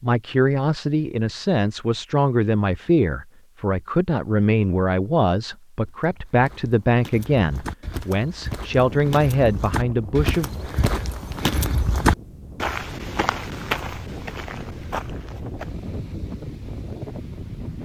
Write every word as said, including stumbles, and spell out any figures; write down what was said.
My curiosity, in a sense, was stronger than my fear, for I could not remain where I was, but crept back to the bank again, whence, sheltering my head behind a bush of